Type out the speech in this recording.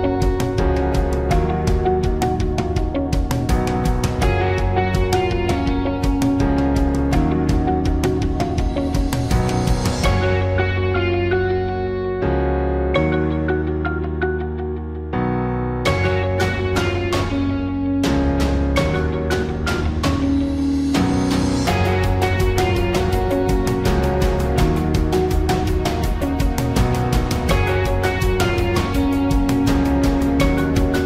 (no speech)